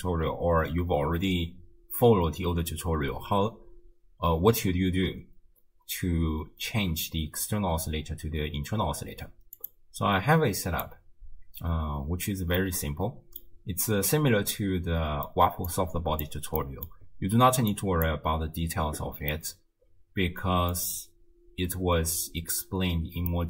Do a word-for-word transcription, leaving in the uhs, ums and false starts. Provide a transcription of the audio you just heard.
tutorial, or you've already followed the other tutorial, how uh, what should you do to change the external oscillator to the internal oscillator? So I have a setup uh, which is very simple. It's uh, similar to the Waffle soft body tutorial. You do not need to worry about the details of it because it was explained in more